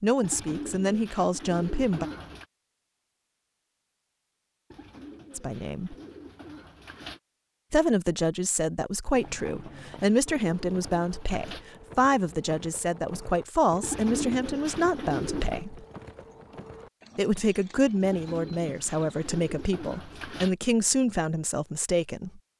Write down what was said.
No one speaks, and then he calls John Pym by name. 7 of the judges said that was quite true, and Mr. Hampden was bound to pay. 5 of the judges said that was quite false, and Mr. Hampden was not bound to pay. It would take a good many Lord Mayors, however, to make a people, and the king soon found himself mistaken.